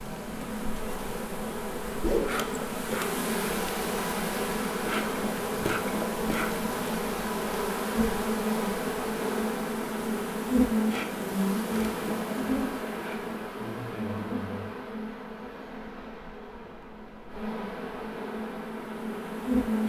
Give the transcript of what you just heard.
(no speech)